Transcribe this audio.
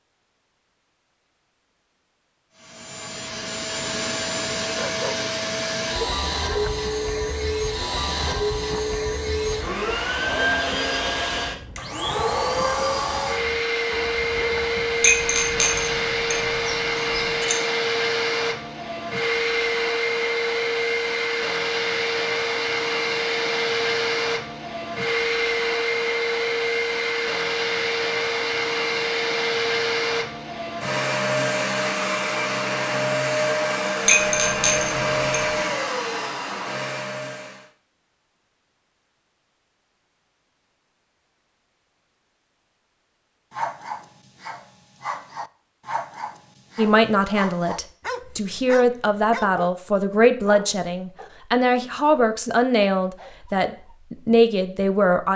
He might not handle it, to hear of that battle for the great bloodshedding, and their hauberks unnailed, that naked they were